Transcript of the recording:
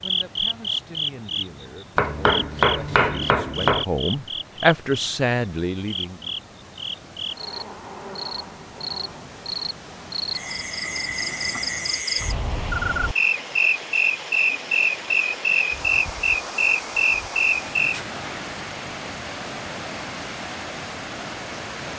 When the Palestinian dealer went home, after sadly leaving...